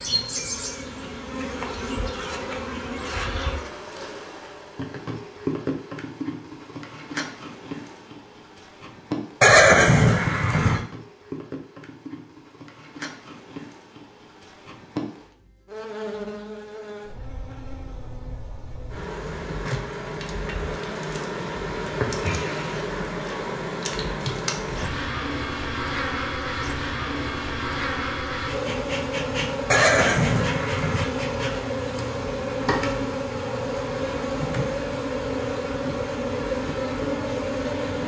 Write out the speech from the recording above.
(no speech)